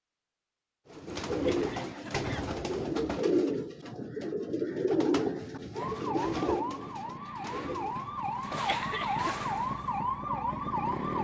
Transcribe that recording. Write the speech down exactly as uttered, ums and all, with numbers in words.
(no speech)